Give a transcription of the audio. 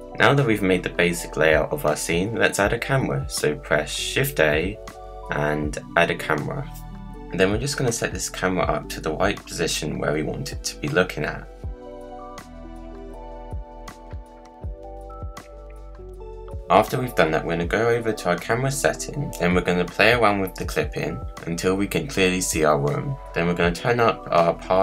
Now that we've made the basic layout of our scene, let's add a camera. So press Shift A and add a camera. And then we're just going to set this camera up to the right position where we want it to be looking at. After we've done that, we're going to go over to our camera settings, then we're going to play around with the clipping until we can clearly see our room. Then we're going to turn up our